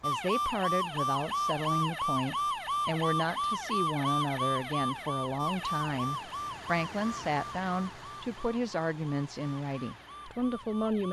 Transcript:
as they parted without settling the point and were not to see one another again for a long time, Franklin sat down to put his arguments in writing. Wonderful monument.